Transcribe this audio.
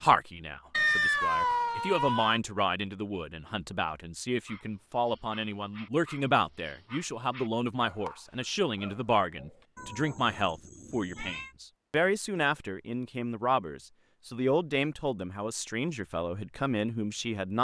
"Hark ye now," said the squire, "if you have a mind to ride into the wood and hunt about and see if you can fall upon anyone lurking about there, you shall have the loan of my horse and a shilling into the bargain to drink my health for your pains." Very soon after, in came the robbers. So the old dame told them how a stranger fellow had come in whom she had not